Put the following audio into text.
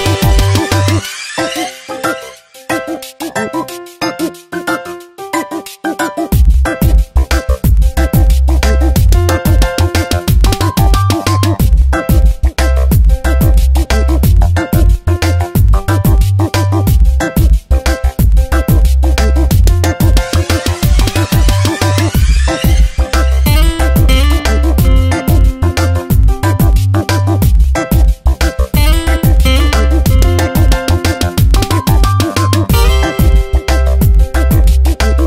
(no speech)